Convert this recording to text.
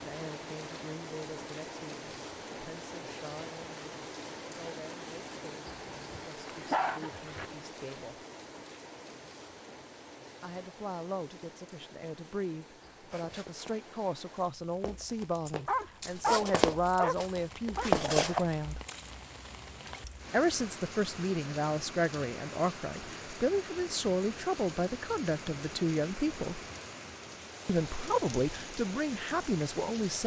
And I think Greenville was the next move. Defensive shot and tight end with Cade, and let's keep situation pretty stable. I had to fly low to get sufficient air to breathe, but I took a straight course across an old sea bottom, and so had to rise only a few feet above the ground. Ever since the first meeting of Alice Greggory and Arkwright, Billy had been sorely troubled by the conduct of the two young people. Even probably to bring happiness were only